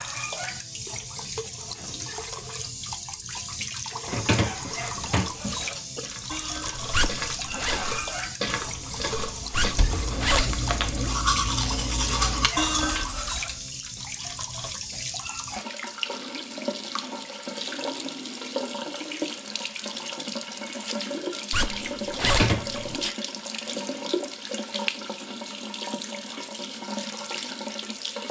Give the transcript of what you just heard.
(no speech)